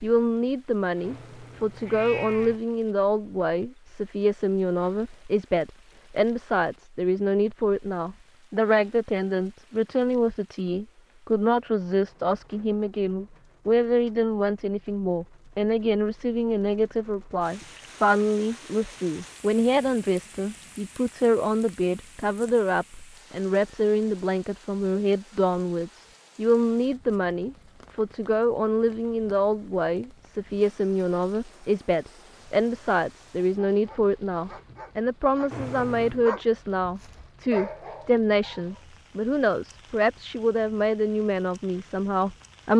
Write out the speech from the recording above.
You will need the money, for to go on living in the old way, Sofia Semyonova, is bad. And besides, there is no need for it now. The ragged attendant, returning with the tea, could not resist asking him again whether he didn't want anything more, and again receiving a negative reply, finally withdrew. When he had undressed her, he put her on the bed, covered her up, and wrapped her in the blanket from her head downwards. You will need the money, for to go on living in the old way, Sofia Semyonova, is bad. And besides, there is no need for it now. And the promises I made her just now, too. Damnation. But who knows, perhaps she would have made a new man of me somehow.